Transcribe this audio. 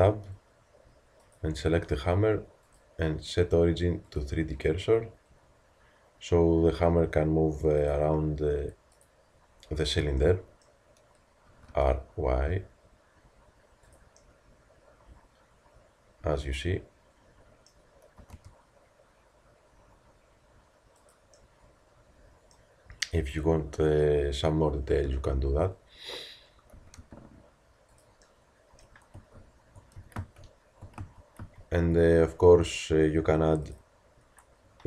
tab and select the hammer and set origin to 3D cursor, so the hammer can move around the cylinder. RY, as you see. If you want some more detail, you can do that. And of course you can add